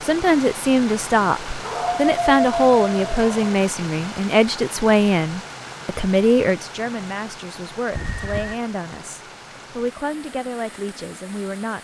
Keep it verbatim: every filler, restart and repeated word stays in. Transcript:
Sometimes it seemed to stop. Then it found a hole in the opposing masonry and edged its way in. The committee or its German masters was worth to lay a hand on us, but we clung together like leeches and we were not